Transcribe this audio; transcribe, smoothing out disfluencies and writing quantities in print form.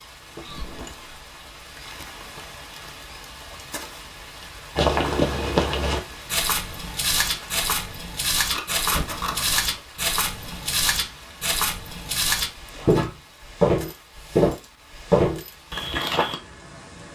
(no speech)